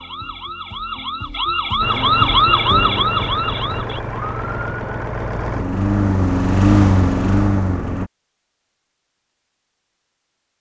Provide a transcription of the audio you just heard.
(no speech)